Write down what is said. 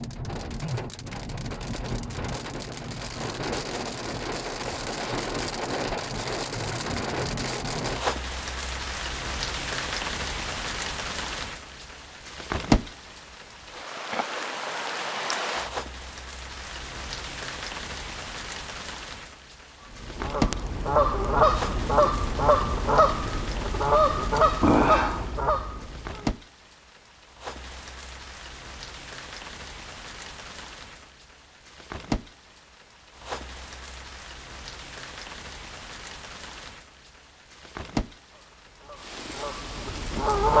(no speech)